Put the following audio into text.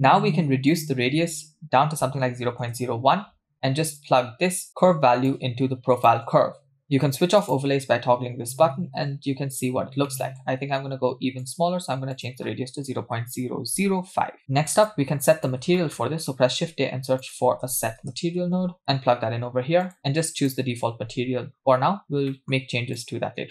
Now we can reduce the radius down to something like 0.01 and just plug this curve value into the profile curve. You can switch off overlays by toggling this button and you can see what it looks like. I think I'm going to go even smaller, so I'm going to change the radius to 0.005. Next up, we can set the material for this. So press Shift A and search for a set material node and plug that in over here and just choose the default material. For now, we'll make changes to that later.